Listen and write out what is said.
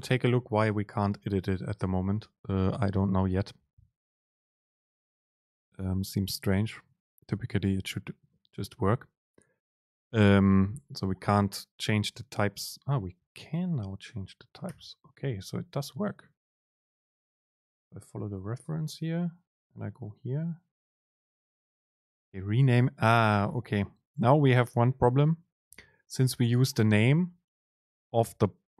take a look why we can't edit it at the moment. I don't know yet. Seems strange. Typically it should just work. So we can't change the types. Ah, we can now change the types. Okay, so it does work. I follow the reference here and I go here. Okay, rename. Ah, okay. Now we have one problem. Since we use the name of the